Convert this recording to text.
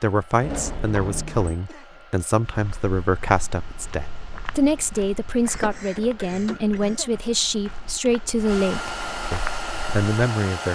There were fights and there was killing, and sometimes the river cast up its dead. The next day the prince got ready again and went with his sheep straight to the lake. And the memory of their